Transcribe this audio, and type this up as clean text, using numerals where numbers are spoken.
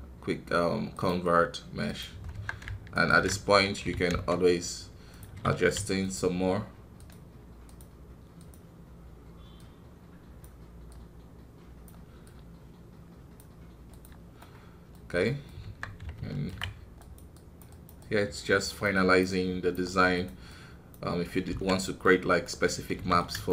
quick convert mesh, and at this point you can always adjust things some more. Okay, and yeah, it's just finalizing the design. If you want to create like specific maps for